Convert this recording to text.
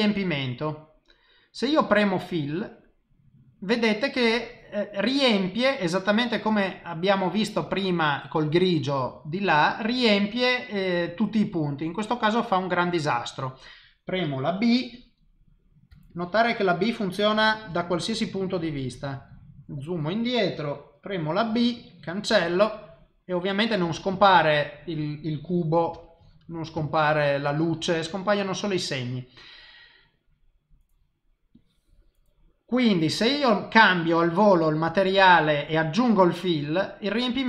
riempimento. Se io premo fill, vedete che riempie, esattamente come abbiamo visto prima col grigio di là, riempie tutti i punti. In questo caso fa un gran disastro. Premo la B, notare che la B funziona da qualsiasi punto di vista. Zoomo indietro, premo la B, cancello e ovviamente non scompare il cubo, non scompare la luce, scompaiono solo i segni. Quindi se io cambio al volo il materiale e aggiungo il fill, il riempimento